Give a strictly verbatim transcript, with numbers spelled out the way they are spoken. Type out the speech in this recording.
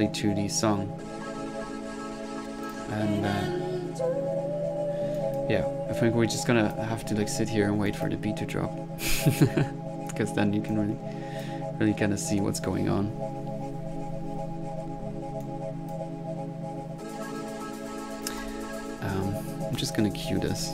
two D song, and uh, yeah, I think we're just gonna have to like sit here and wait for the beat to drop, because then you can really, really kind of see what's going on. Um, I'm just gonna cue this.